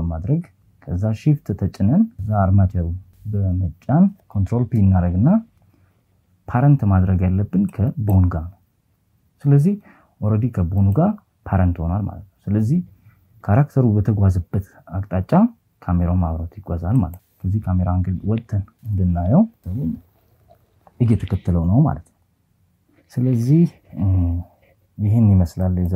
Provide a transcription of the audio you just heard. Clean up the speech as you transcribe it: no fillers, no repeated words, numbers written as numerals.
ማድረግ ከዛ shift ተጭነን አርማቸሩ በመጫን control p እናደርግና parent ማድረግ ያለብን ከቦን ጋር ስለዚህ already ከቦኑ ጋር parent ሆኗል ማለት ነው ስለዚህ ካራክተሩ በተጓዘበት አቅጣጫ ካሜራው ማብራት ይጓዛል ማለት ነው ስለዚህ ካሜራ አንግል ወጥተን እንድናየው እየተከተለው ነው ማለት ነው ስለዚህ ይሄን ይመስላል